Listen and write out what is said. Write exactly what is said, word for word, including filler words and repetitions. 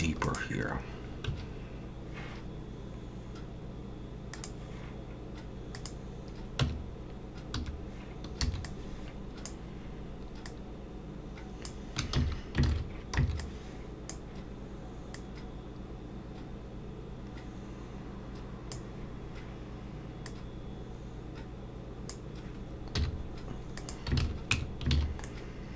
deeper here.